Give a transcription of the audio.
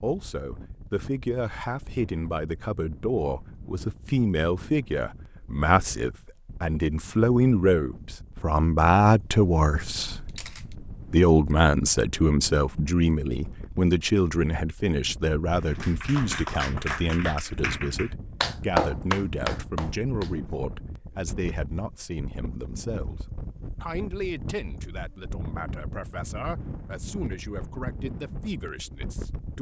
Also, the figure half hidden by the cupboard door was a female figure, massive and in flowing robes. "From bad to worse," the old man said to himself dreamily, when the children had finished their rather confused account of the ambassador's visit, gathered no doubt from general report, as they had not seen him themselves. "Kindly attend to that little matter, Professor, as soon as you have corrected the feverishness.